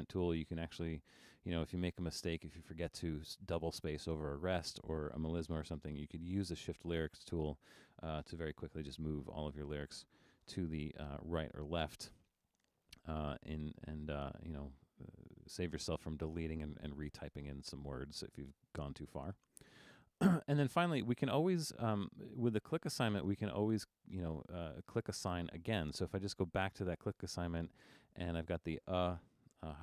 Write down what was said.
tool, you can actually, if you make a mistake, if you forget to double space over a rest or a melisma or something, you could use the Shift Lyrics tool to very quickly just move all of your lyrics to the right or left, save yourself from deleting and retyping in some words if you've gone too far. And then finally, we can always, with the click assignment, we can always, click assign again. So if I just go back to that click assignment and I've got the